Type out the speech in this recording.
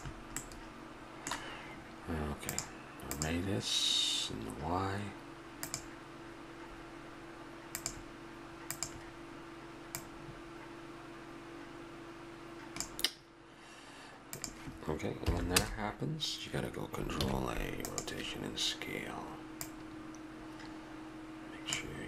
Okay, I made this in the Y. Okay, and when that happens, you gotta go Control A, rotation and scale. Make sure